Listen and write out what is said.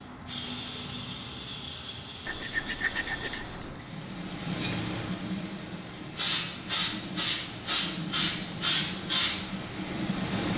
(no speech)